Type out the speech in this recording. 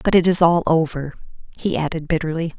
But it is all over," he added bitterly.